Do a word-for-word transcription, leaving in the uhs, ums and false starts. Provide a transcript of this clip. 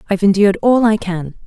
I've endured all I can.